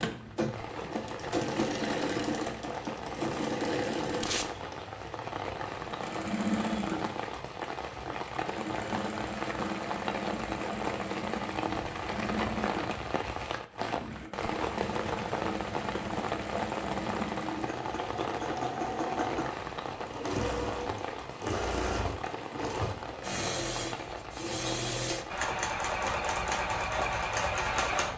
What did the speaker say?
(no speech)